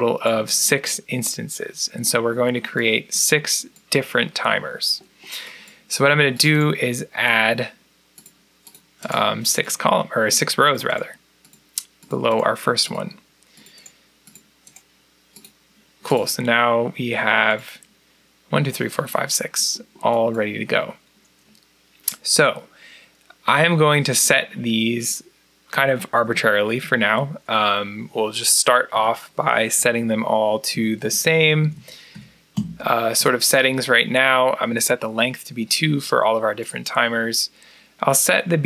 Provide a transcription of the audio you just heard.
of 6 instances. And so we're going to create 6 different timers. So what I'm going to do is add 6 rows rather, below our first one. Cool, so now we have 1, 2, 3, 4, 5, 6 all ready to go. So I am going to set these kind of arbitrarily for now. We'll just start off by setting them all to the same sort of settings right now. I'm going to set the length to be 2 for all of our different timers. I'll set the